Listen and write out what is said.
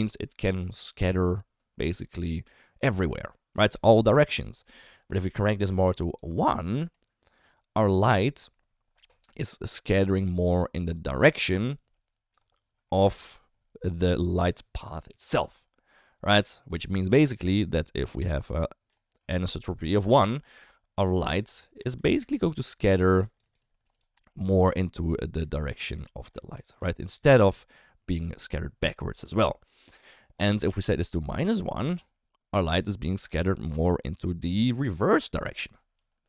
means it can scatter basically everywhere, right? All directions. But if we crank this more to 1, our light is scattering more in the direction of the light path itself, right? Which means basically that if we have an anisotropy of 1, our light is basically going to scatter more into the direction of the light, right? Instead of being scattered backwards as well. And if we set this to -1, our light is being scattered more into the reverse direction,